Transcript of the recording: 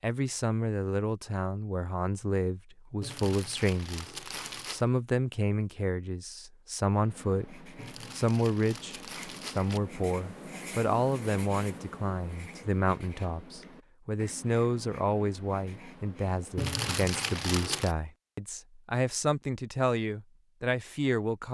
Every summer the little town where Hans lived was full of strangers. Some of them came in carriages, some on foot, some were rich, some were poor, but all of them wanted to climb to the mountain tops, where the snows are always white and dazzling against the blue sky. I have something to tell you that I fear will cause